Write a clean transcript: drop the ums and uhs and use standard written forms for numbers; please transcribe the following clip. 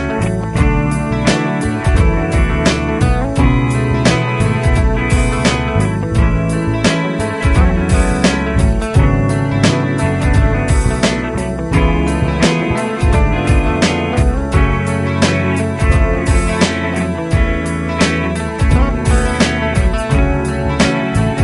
(no speech)